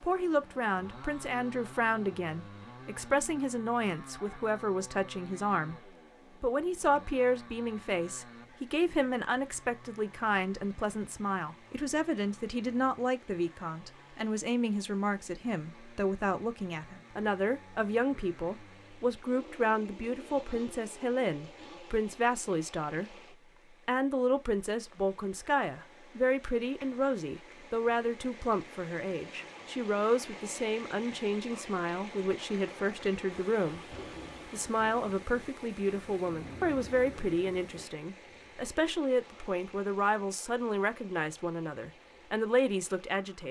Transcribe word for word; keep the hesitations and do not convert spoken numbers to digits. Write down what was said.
Before he looked round, Prince Andrew frowned again, expressing his annoyance with whoever was touching his arm. But when he saw Pierre's beaming face, he gave him an unexpectedly kind and pleasant smile. It was evident that he did not like the Vicomte, and was aiming his remarks at him, though without looking at him. Another, of young people, was grouped round the beautiful Princess Helene, Prince Vasily's daughter, and the little Princess Bolkonskaya, very pretty and rosy, though rather too plump for her age. She rose with the same unchanging smile with which she had first entered the room, the smile of a perfectly beautiful woman. The story was very pretty and interesting, especially at the point where the rivals suddenly recognized one another, and the ladies looked agitated.